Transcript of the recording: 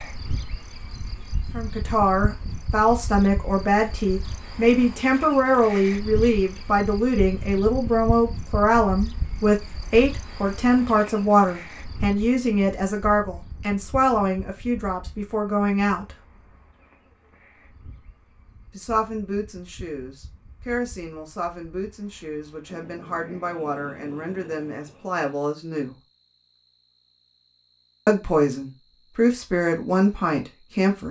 from catarrh, foul stomach, or bad teeth may be temporarily relieved by diluting a little bromochloralum with 8 or 10 parts of water and using it as a gargle and swallowing a few drops before going out. To soften boots and shoes. Kerosene will soften boots and shoes which have been hardened by water and render them as pliable as new. Bug poison. Proof spirit 1 pint. Camphor